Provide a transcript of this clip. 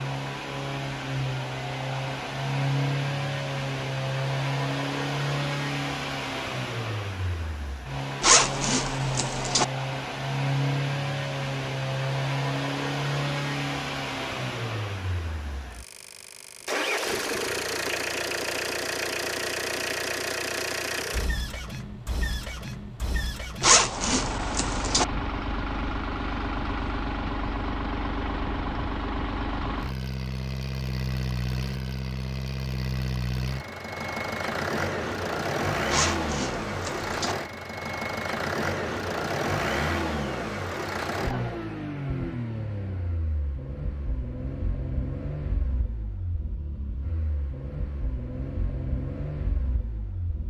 (no speech)